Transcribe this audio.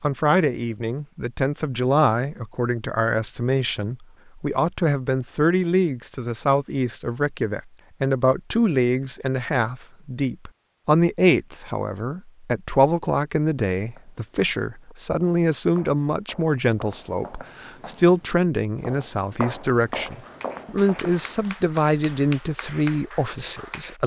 On Friday evening, the 10th of July, according to our estimation, we ought to have been 30 leagues to the southeast of Reykjavik, and about 2.5 leagues deep. On the 8th, however, at 12 o'clock in the day, the fissure suddenly assumed a much more gentle slope, still trending in a southeast direction. It is subdivided into 3 offices.